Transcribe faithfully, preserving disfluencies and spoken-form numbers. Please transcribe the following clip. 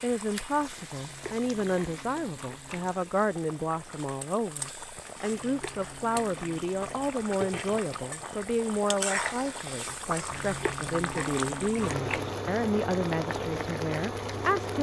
It is impossible, and even undesirable, to have a garden in blossom all over, and groups of flower beauty are all the more enjoyable for being more or less isolated by stretches of intervening greenery. And the other magistrates are where? Ask